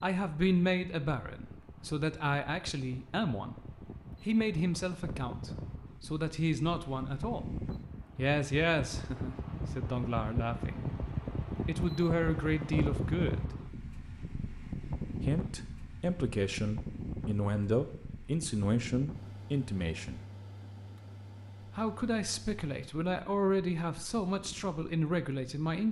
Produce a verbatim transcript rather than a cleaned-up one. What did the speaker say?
I have been made a baron, so that I actually am one. He made himself a count, so that he is not one at all. Yes, yes, said Danglars, laughing. It would do her a great deal of good. Hint, implication, innuendo, insinuation, intimation. How could I speculate when I already have so much trouble in regulating my